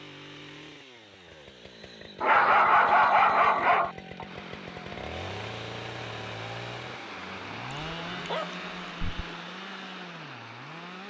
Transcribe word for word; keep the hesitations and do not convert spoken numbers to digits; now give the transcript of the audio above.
(no speech)